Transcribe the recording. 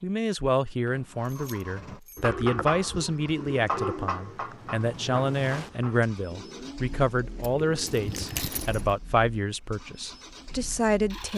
We may as well here inform the reader that the advice was immediately acted upon, and that Challoner and Grenville recovered all their estates at about 5 years' purchase. Decided